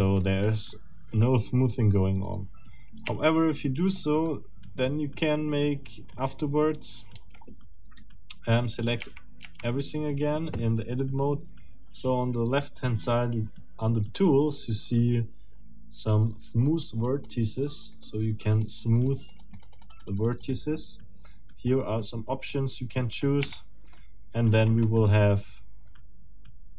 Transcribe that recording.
so there's no smoothing going on. However, if you do so, then you can make afterwards select everything again in the edit mode. So on the left hand side under tools you see some smooth vertices, so you can smooth the vertices. Here are some options you can choose, and then we will have